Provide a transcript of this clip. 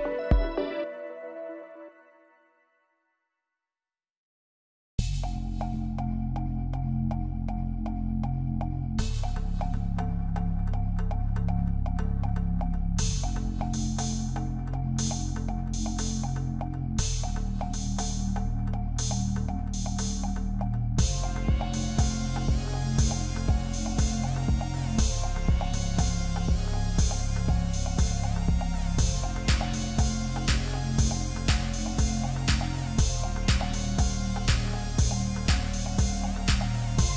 (no speech)